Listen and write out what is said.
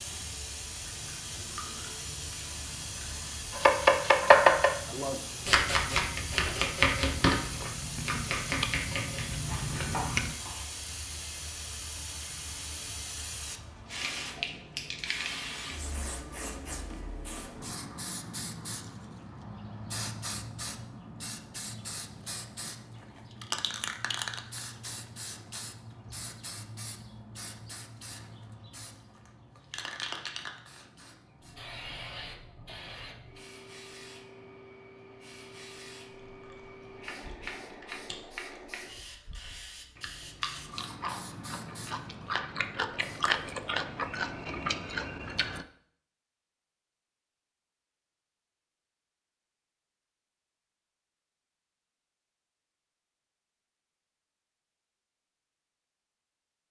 (no speech)